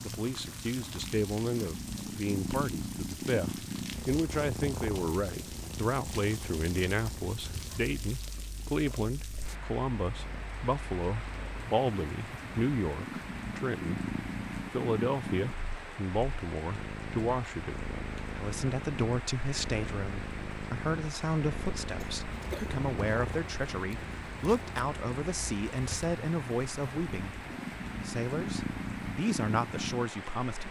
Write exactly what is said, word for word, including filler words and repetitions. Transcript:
The police accused the stablemen of being party to the theft, in which I think they were right. The route lay through Indianapolis, Dayton, Cleveland, Columbus, Buffalo, Albany, New York, Trenton, Philadelphia, and Baltimore to Washington. I listened at the door to his stateroom. I heard the sound of footsteps, become aware of their treachery, looked out over the sea and said in a voice of weeping, "Sailors, these are not the shores you promised